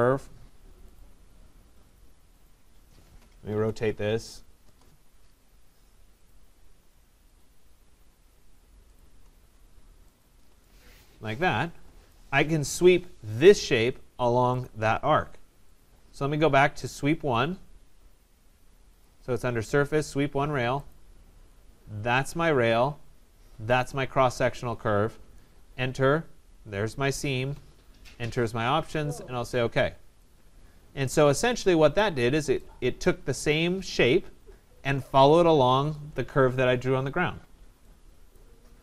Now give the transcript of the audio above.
curve. Let me rotate this. Like that. I can sweep this shape along that arc. So let me go back to sweep 1. So it's under surface, sweep 1 rail. That's my rail. That's my cross-sectional curve. Enter. There's my seam. Enters my options, and I'll say OK. And so essentially what that did is it took the same shape and followed along the curve that I drew on the ground.